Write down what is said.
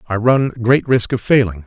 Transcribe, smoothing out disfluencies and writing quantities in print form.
I run great risk of failing.